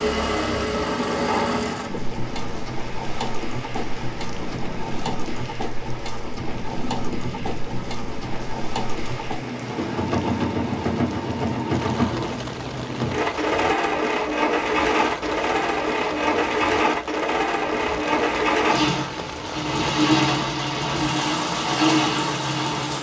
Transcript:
(no speech)